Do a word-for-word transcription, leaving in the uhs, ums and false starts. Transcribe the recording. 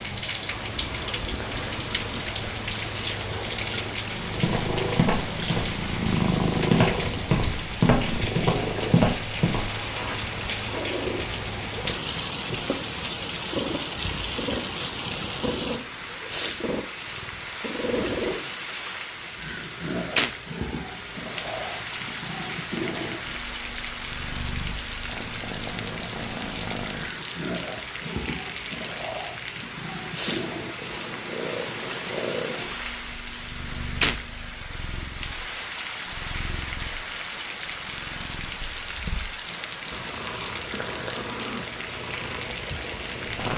(no speech)